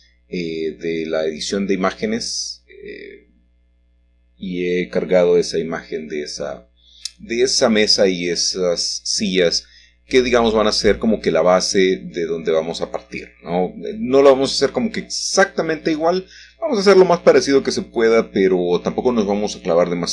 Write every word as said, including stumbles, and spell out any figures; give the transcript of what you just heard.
eh, de la edición de imágenes eh, y he cargado esa imagen de esa, de esa mesa y esas sillas que digamos van a ser como que la base de donde vamos a partir, ¿no? No lo vamos a hacer como que exactamente igual, vamos a hacer lo más parecido que se pueda, pero tampoco nos vamos a clavar demasiado